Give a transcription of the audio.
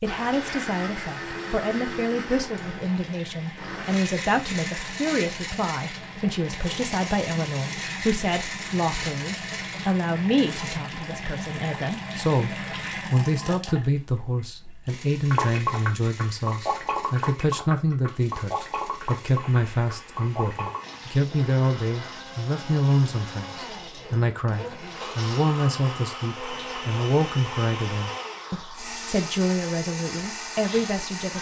It had its desired effect, for Edna fairly bristled with indignation, and was about to make a furious reply when she was pushed aside by Eleanor, who said loftily, "Allow me to talk to this person, Edna." So, when they stopped to bait the horse, and ate and drank and enjoyed themselves, I could touch nothing that they touched, but kept my fast unbroken. They kept me there all day, and left me alone sometimes, and I cried, and wore myself to sleep, and awoke and cried again, said Julia resolutely, every vestige of